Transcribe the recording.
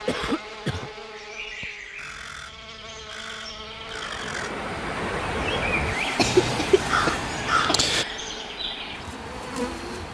(no speech)